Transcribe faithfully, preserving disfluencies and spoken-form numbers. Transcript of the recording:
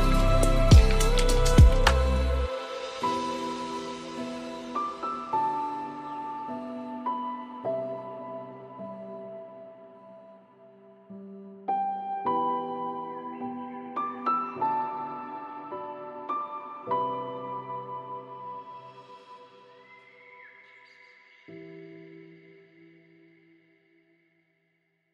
(no speech)